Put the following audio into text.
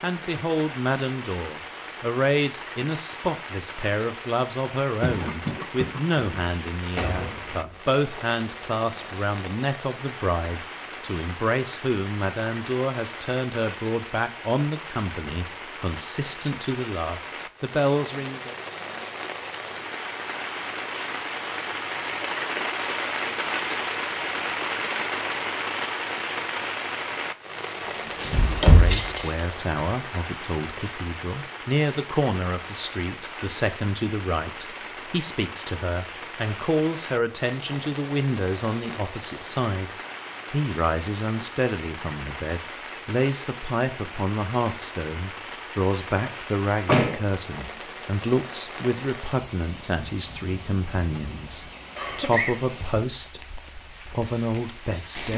And behold Madame Dor, arrayed in a spotless pair of gloves of her own, with no hand in the air, but both hands clasped round the neck of the bride, to embrace whom Madame Dor has turned her broad back on the company, consistent to the last. The bells ring. Square tower of its old cathedral, near the corner of the street, the second to the right, he speaks to her and calls her attention to the windows on the opposite side. He rises unsteadily from the bed, lays the pipe upon the hearthstone, draws back the ragged curtain, and looks with repugnance at his three companions. Top of a post of an old bedstead.